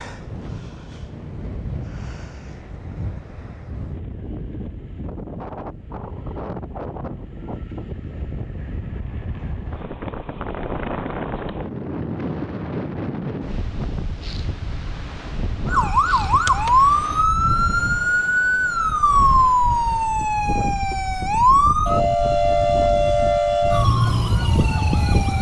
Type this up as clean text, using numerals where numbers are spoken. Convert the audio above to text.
(no speech)